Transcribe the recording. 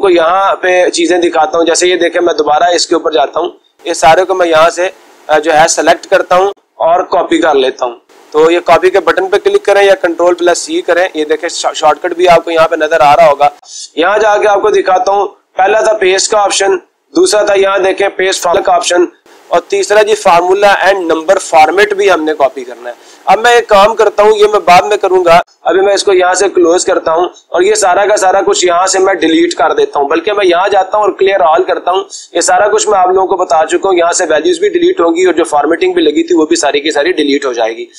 को यहाँ पे चीज़ें दिखाता हूँ। जैसे ये देखें, मैं दोबारा इसके ऊपर जाता हूँ, ये सारे को मैं यहाँ से जो है सेलेक्ट करता हूँ और कॉपी कर लेता हूँ। तो ये कॉपी के बटन पे क्लिक करें या Ctrl+C करें। ये देखें शॉर्टकट भी आपको यहाँ पे नजर आ रहा होगा। यहाँ जाके आपको दिखाता हूँ, पहला था पेस्ट का ऑप्शन, दूसरा था यहाँ देखें पेस्ट फार्मूला का ऑप्शन, और तीसरा जी फार्मूला एंड नंबर फॉर्मेट भी हमने कॉपी करना है। अब मैं एक काम करता हूँ, ये मैं बाद में करूंगा, अभी मैं इसको यहाँ से क्लोज करता हूँ और ये सारा का सारा कुछ यहाँ से मैं डिलीट कर देता हूँ। बल्कि मैं यहाँ जाता हूँ और क्लियर ऑल करता हूँ। ये सारा कुछ मैं आप लोगों को बता चुका हूँ। यहाँ से वैल्यूज भी डिलीट होगी और जो फॉर्मेटिंग भी लगी थी वो भी सारी की सारी डिलीट हो जाएगी।